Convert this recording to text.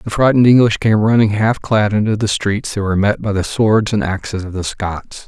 The frightened English came running half-clad into the streets. They were met by the swords and axes of the Scots.